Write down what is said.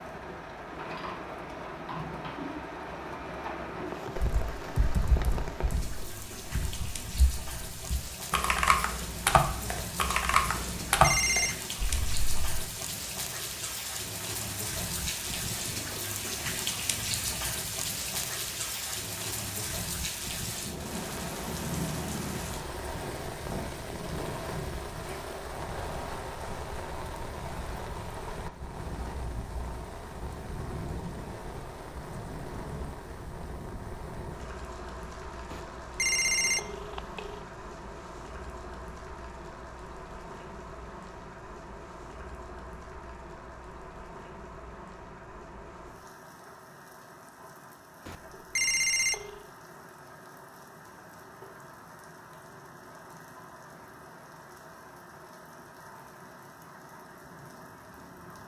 (no speech)